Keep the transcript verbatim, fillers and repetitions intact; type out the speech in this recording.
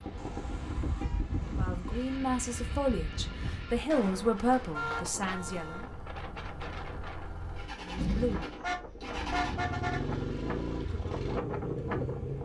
Above green masses of foliage, the hills were purple, the sands yellow, and blue.